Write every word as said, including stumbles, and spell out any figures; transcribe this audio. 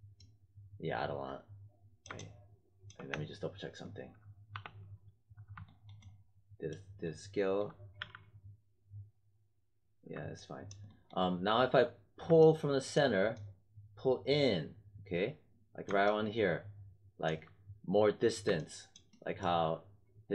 Yeah, I don't want. Wait, wait, let me just double check something. Did it, did it scale? Yeah, it's fine. Um, now if I pull from the center, pull in, okay, like right on here, like more distance, like how